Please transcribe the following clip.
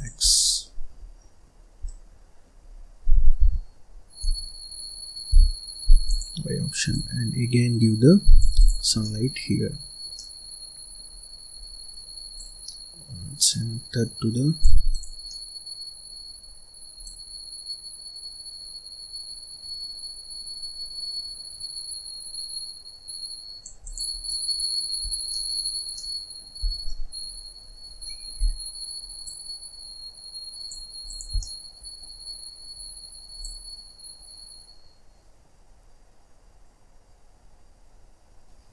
X. By option, and again give the sunlight here. Center to the